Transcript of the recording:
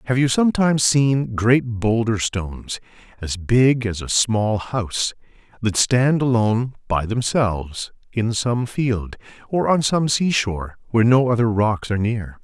Have you sometimes seen great boulder stones, as big as a small house, that stand alone by themselves in some field or on some seashore where no other rocks are near?